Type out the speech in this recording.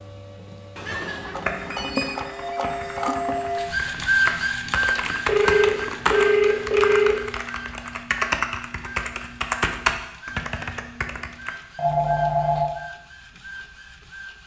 (no speech)